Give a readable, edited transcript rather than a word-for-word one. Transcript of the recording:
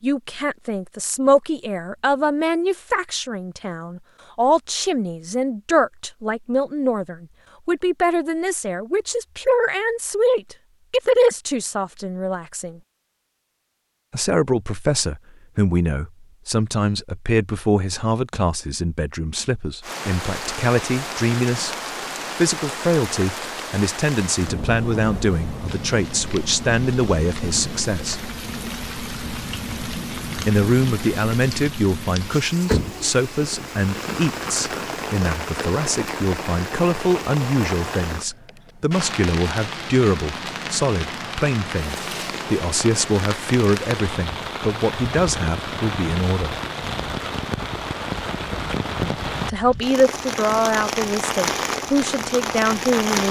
You can't think the smoky air of a manufacturing town, all chimneys and dirt like Milton Northern, would be better than this air, which is pure and sweet, if it is too soft and relaxing. A cerebral professor, whom we know, sometimes appeared before his Harvard classes in bedroom slippers. Impracticality, dreaminess, physical frailty, and his tendency to plan without doing are the traits which stand in the way of his success. In the room of the Alimentive, you'll find cushions, sofas, and eats. In that of the Thoracic, you'll find colourful, unusual things. The Muscular will have durable, solid, plain things. The Osseous will have fewer of everything, but what he does have will be in order. To help Edith to draw out the list of who should take down who